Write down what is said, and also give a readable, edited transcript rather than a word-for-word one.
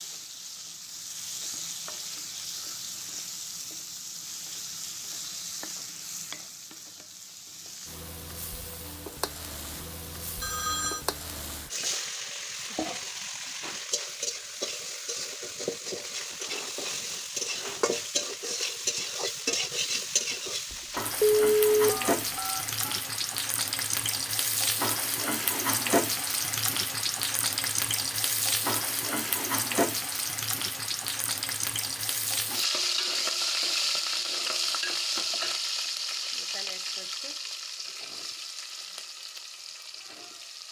(no speech)